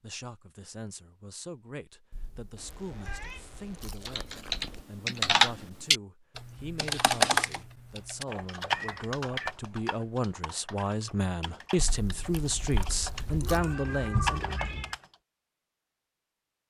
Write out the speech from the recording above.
The shock of this answer was so great that the schoolmaster fainted away, and when they had brought him to, he made a prophecy that Solomon would grow up to be a wondrous wise man. He chased him through the streets and down the lanes and